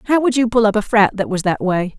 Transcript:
How would you pull up a frat that was that way?